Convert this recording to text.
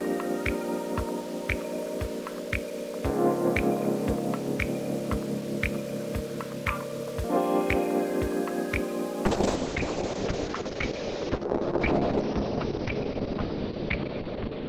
(no speech)